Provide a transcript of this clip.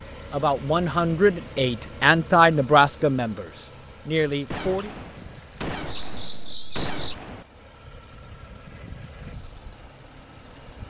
about 108 anti-Nebraska members, nearly 40.